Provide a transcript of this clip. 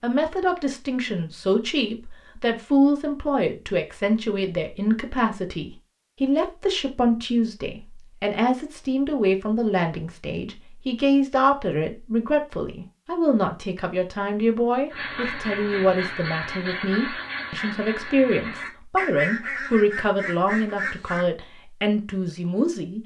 a method of distinction so cheap that fools employ it to accentuate their incapacity. He left the ship on Tuesday, and as it steamed away from the landing stage, he gazed after it regretfully. "I will not take up your time, dear boy, with telling you what is the matter with me. Of experience." Byron, who recovered long enough to call it enthusiasm,